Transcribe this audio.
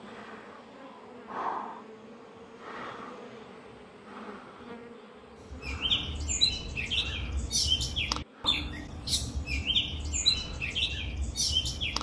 (no speech)